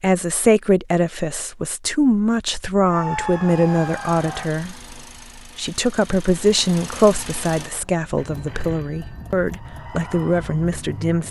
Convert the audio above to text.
as the sacred edifice was too much throng to admit another auditor. She took up her position close beside the scaffold of the pillory, heard like the Reverend Mr. Dimson.